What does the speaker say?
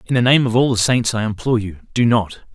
In the name of all the saints I implore you, do not.